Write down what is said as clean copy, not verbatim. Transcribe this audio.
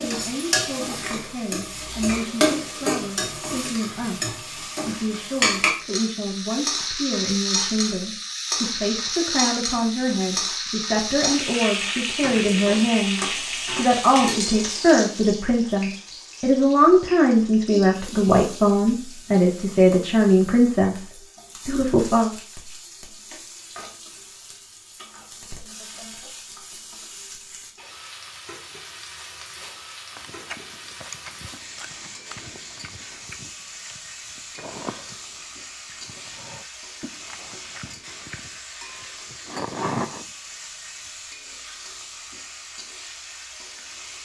any sort of decay and making this flower quickly up to be sure that we shall once appear in your chamber. She placed the crown upon her head, the scepter and orbs she carried in her hand, so that all should take stir for the princess. It is a long time since we left the White Fawn, that is to say the charming princess. Beautiful thought.